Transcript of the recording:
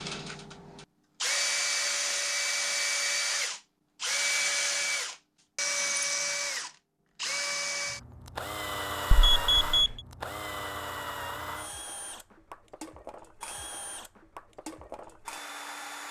(no speech)